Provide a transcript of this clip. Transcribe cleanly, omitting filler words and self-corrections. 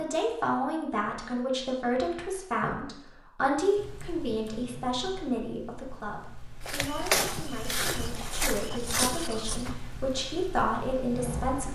The day following that on which the verdict was found, Undie convened a special committee of the club in order that he might bring to it a proposition which he thought it indispensable